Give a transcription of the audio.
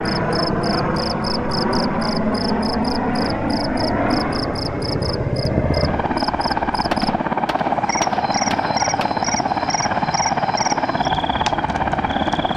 (no speech)